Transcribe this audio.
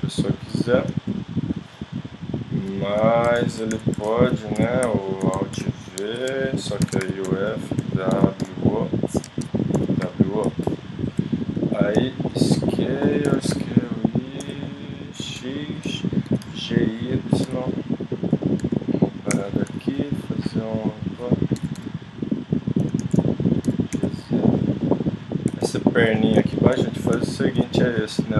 a pessoa quiser, mas ele pode, né, o Alt V, só que aí o F, WO, aí Scale I, X, GY, parar daqui, fazer essa perninha aqui embaixo, a gente faz o seguinte, é esse, né,